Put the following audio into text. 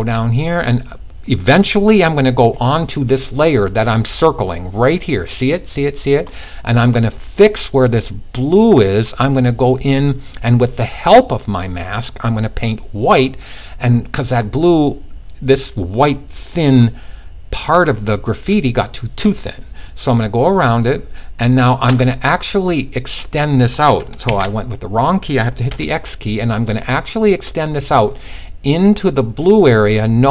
down here, and eventually I'm going to go onto this layer that I'm circling right here. See it? See it? See it? And I'm going to fix where this blue is. I'm going to go in, and with the help of my mask, I'm going to paint white, and because that blue, this white thin part of the graffiti got too thin. So I'm going to go around it, and now I'm going to actually extend this out. So I went with the wrong key. I have to hit the X key, and I'm going to actually extend this out into the blue area,